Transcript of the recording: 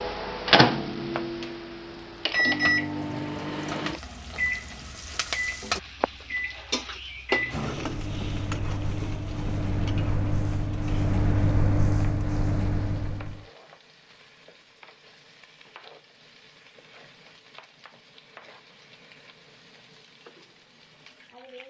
(no speech)